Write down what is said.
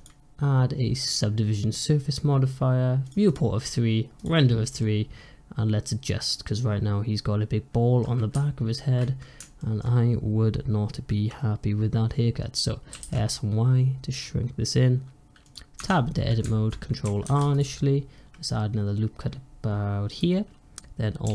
Add a subdivision surface modifier, viewport of 3, render of 3, and let's adjust, because right now he's got a big ball on the back of his head and I would not be happy with that haircut. So S and Y to shrink this in, tab into edit mode, Control R initially, let's add another loop cut about here, then